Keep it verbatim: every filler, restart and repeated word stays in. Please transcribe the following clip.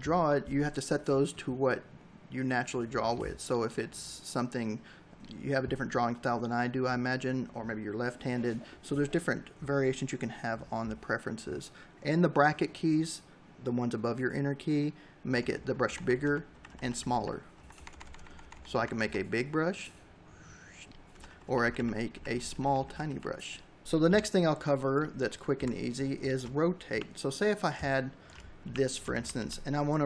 draw it, you have to set those to what you naturally draw with. So if it's something, you have a different drawing style than I do, I imagine, or maybe you're left-handed. So there's different variations you can have on the preferences. And the bracket keys, the ones above your enter key, make it the brush bigger and smaller. So I can make a big brush, or I can make a small tiny brush. So the next thing I'll cover that's quick and easy is rotate. So say if I had this, for instance, and I want to